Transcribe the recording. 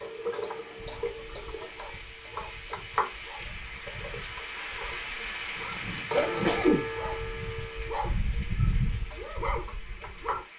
(no speech)